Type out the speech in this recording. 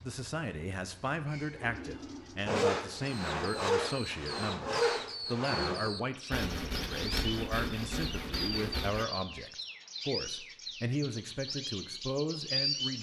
The Society has 500 active and about the same number of associate members. The latter are white friends of the race who are in sympathy with our object, Force, and he was expected to expose and